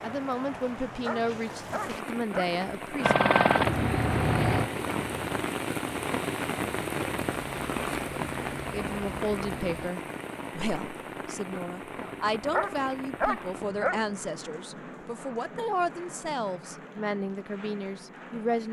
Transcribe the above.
At the moment when Peppino reached the foot of the Mandea, a priest arrived. Gave him a folded paper. Well, said Nora, I don't value people for their ancestors, but for what they are themselves. Commanding the carbineers, he read